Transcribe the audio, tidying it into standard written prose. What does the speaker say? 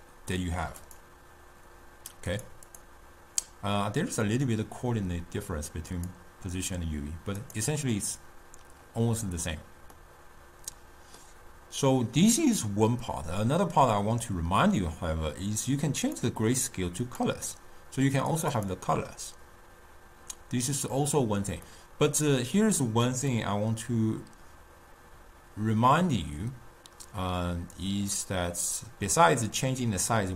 that you have. Okay. There's a little bit of coordinate difference between position and UV, but essentially it's almost the same. So this is one part. Another part I want to remind you, however, is you can change the grayscale to colors. So you can also have the colors. This is also one thing. But here's one thing I want to remind you is that besides changing the size